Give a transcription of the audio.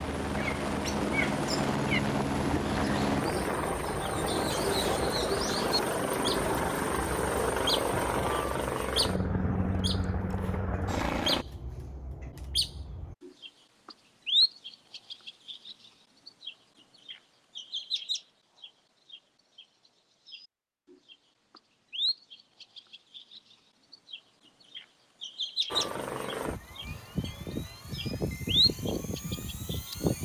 (no speech)